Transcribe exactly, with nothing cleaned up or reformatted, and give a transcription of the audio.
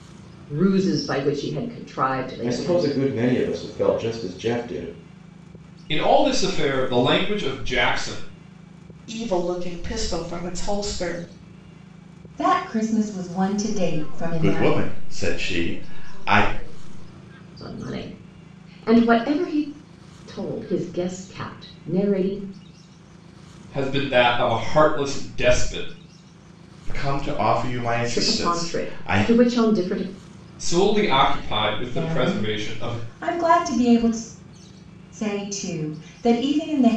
ruses by which he had contrived. I suppose a good many of us have felt just as Jeff did. In all this affair, the language of Jackson. Evil-looking pistol from its holster. That Christmas was one to date from in Good woman, said she. I... on money. And whatever he told his guest cat, narrating, has been that of a heartless despot. Come to offer you my assistance. I... To which on different... solely occupied with the yeah. preservation of... I'm glad to be able to say, too, that even in the